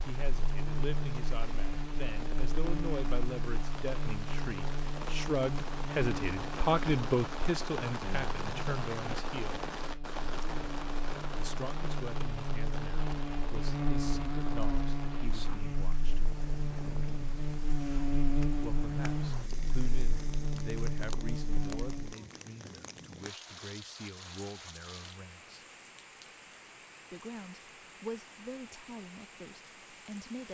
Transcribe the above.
He has and lifting his automatic. Then, as though annoyed by Leverett's deafening shriek, shrugged, hesitated, pocketed both pistol and his hatchet, and turned on his heel. The strongest weapon in his hands now was his secret knowledge that he was being watched. Well, perhaps, who knew, they would have reason more than they'd dreamed of to wish the Gray Seal enrolled in their own ranks. The ground was very tiring at first, and made